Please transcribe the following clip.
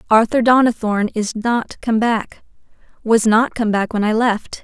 Arthur Donnithorne is not come back. Was not come back when I left.